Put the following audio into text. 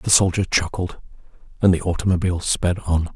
The soldier chuckled, and the automobile sped on.